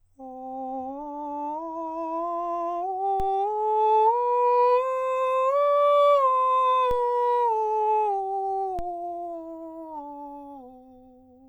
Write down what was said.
(no speech)